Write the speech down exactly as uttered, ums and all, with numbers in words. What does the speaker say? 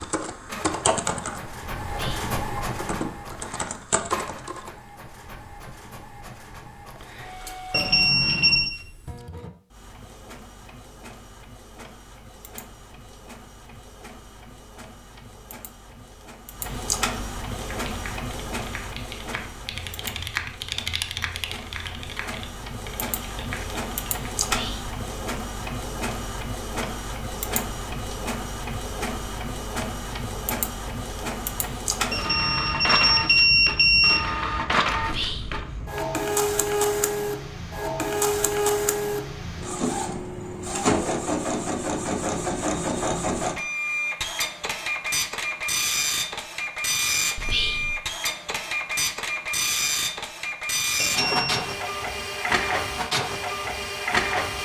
(no speech)